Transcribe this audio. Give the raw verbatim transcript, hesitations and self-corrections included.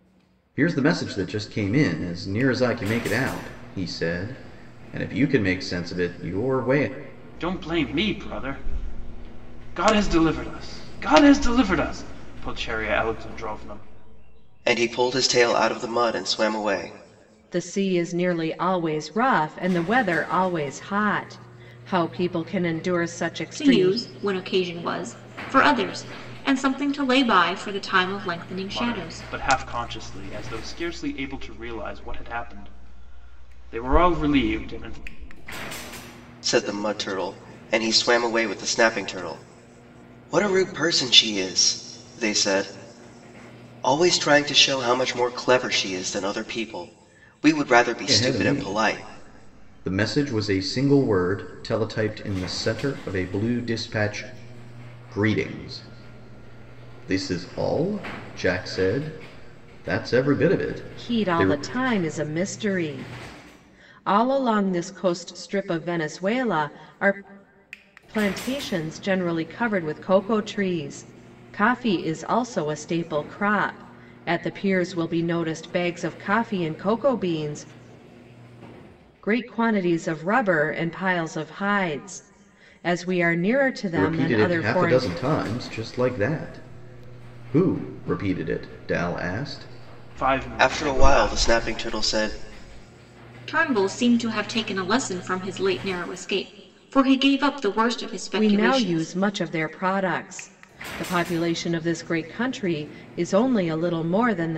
"Here's the message that just came in, as near as I can make it out," he said. "And if you can make sense of it, you're way..." "Don't blame me, brother. God has delivered us. God has delivered us, Pulcheria Alexandrovna." And he pulled his tail out of the mud and swam away. The sea is nearly always rough, and the weather always hot. How people can endure such extremes... To use, when occasion was, for others, and something to lay by for the time of lengthening shadows. But half-consciously, as though scarcely able to realize what had happened. They were all relieved and... said the mud turtle, and he swam away with the snapping turtle. "What a rude person she is," they said. "Always trying to show how much more clever she is than other people. We would rather be stupid and polite." The message was a single word, teletyped in the center of a blue dispatch. "Greetings." "This is all?" Jack said. "That's every bit of it." Heat all the time is a mystery. All along this coast strip of Venezuela are plantations generally covered with cocoa trees. Coffee is also a staple crop. At the piers will be noticed bags of coffee and cocoa beans, great quantities of rubber, and piles of hides. As we are nearer to them than other foreign... Repeated it half a dozen times, just like that. "Who repeated it?" Dal asked. Five minutes. After a while, the snapping turtle said, "Turnbull seemed to have taken a lesson from his late narrow escape, for he gave up the worst of his speculations." We now use much of their products. The population of this great country is only a little more than